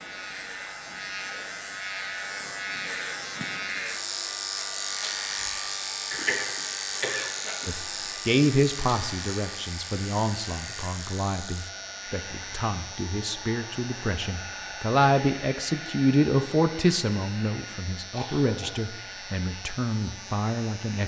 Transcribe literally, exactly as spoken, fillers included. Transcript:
gave his posse directions for the onslaught upon Calliope, expected tied to his spiritual depression. Calliope executed a fortissimo note from his upper register and returned the fire like an